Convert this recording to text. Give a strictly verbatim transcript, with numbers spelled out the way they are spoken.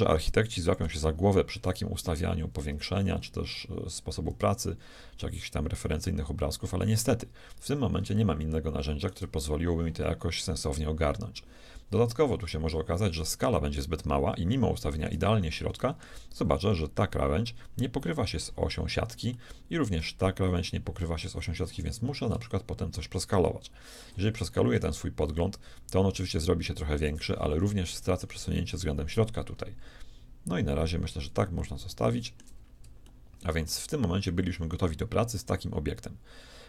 czy architekci złapią się za głowę przy takim ustawianiu powiększenia, czy też sposobu pracy, czy jakichś tam referencyjnych obrazków, ale niestety w tym momencie nie mam innego narzędzia, które pozwoliłoby mi to jakoś sensownie ogarnąć. Dodatkowo tu się może okazać, że skala będzie zbyt mała i mimo ustawienia idealnie środka, zobaczę, że ta krawędź nie pokrywa się z osią siatki i również ta krawędź nie pokrywa się z osią siatki, więc muszę na przykład potem coś przeskalować. Jeżeli przeskaluję ten swój podgląd, to on oczywiście zrobi się trochę większy, ale również stracę przesunięcie względem środka tutaj. No i na razie myślę, że tak można zostawić. A więc w tym momencie byliśmy gotowi do pracy z takim obiektem.